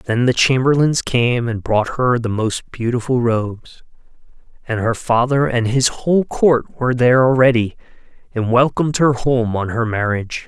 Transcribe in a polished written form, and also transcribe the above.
Then the chamberlains came and brought her the most beautiful robes. And her father and his whole court were there already, and welcomed her home on her marriage.